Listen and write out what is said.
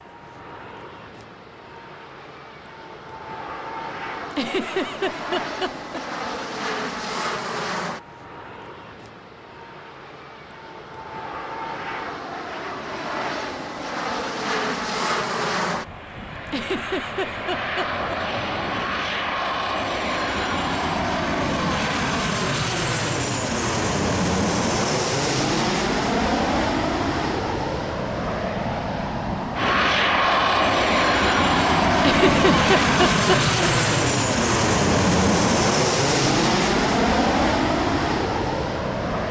(no speech)